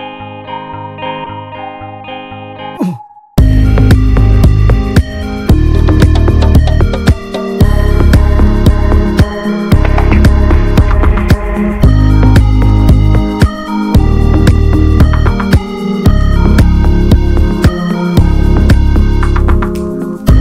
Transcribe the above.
(no speech)